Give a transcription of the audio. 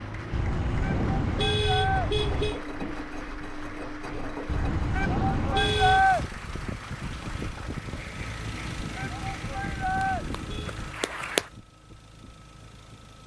(no speech)